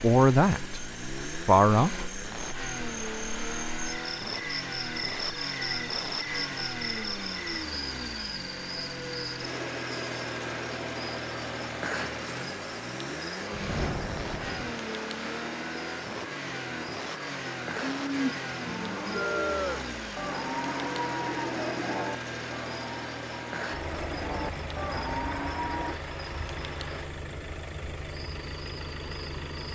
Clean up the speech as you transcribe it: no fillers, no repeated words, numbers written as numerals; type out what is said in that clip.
or that, far up?